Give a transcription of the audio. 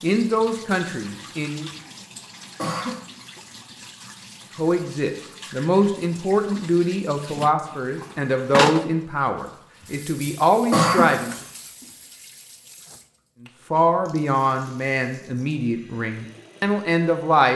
in those countries coexist. The most important duty of philosophers and of those in power is to be always striving far beyond man's immediate range. The final end of life